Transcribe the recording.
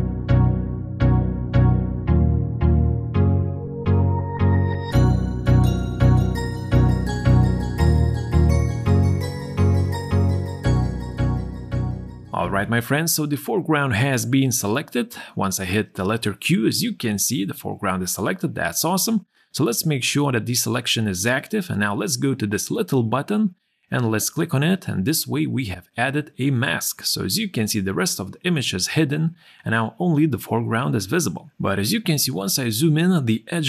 Alright my friends, so the foreground has been selected. Once I hit the letter Q, as you can see, the foreground is selected. That's awesome. So let's make sure that this selection is active, and now let's go to this little button and let's click on it, and this way we have added a mask. So as you can see, the rest of the image is hidden and now only the foreground is visible. But as you can see, once I zoom in, the edge